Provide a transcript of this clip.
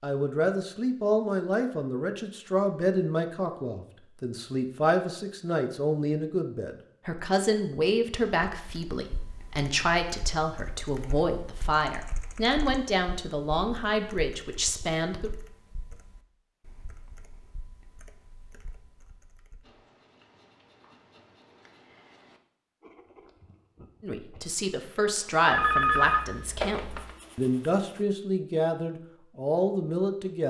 I would rather sleep all my life on the wretched straw bed in my cockloft than sleep 5 or 6 nights only in a good bed." Her cousin waved her back feebly and tried to tell her to avoid the fire. Nan went down to the long high bridge which spanned the... to see the first drive from Blackton's camp. Industriously gathered all the millet together.